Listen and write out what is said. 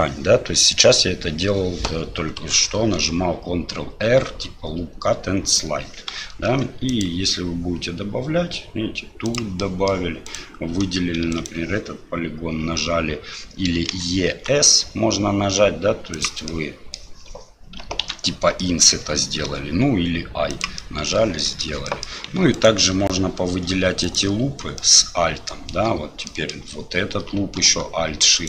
Да, то есть сейчас я это делал только что, нажимал Ctrl-R, типа Loop Cut and Slide. Да? И если вы будете добавлять, видите, тут добавили, выделили, например, этот полигон, нажали, или ES можно нажать, да, то есть вы типа INS это сделали, ну или I нажали, сделали. Ну и также можно повыделять эти лупы с Alt, да, вот теперь вот этот луп еще Alt-Shift.